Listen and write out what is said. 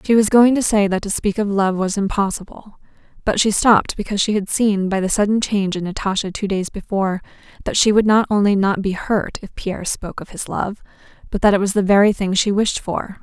She was going to say that to speak of love was impossible, but she stopped because she had seen by the sudden change in Natasha 2 days before that she would not only not be hurt if Pierre spoke of his love, but that it was the very thing she wished for.